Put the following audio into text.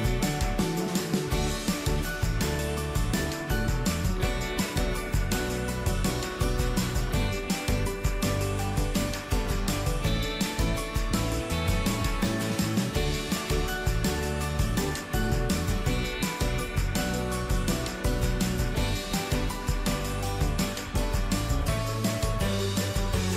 (no speech)